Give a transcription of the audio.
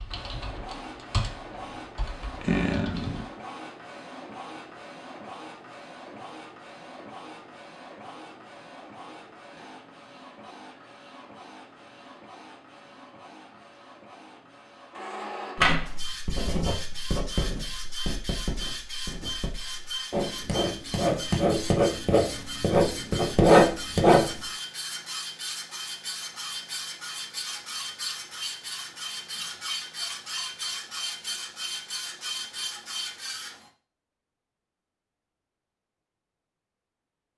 And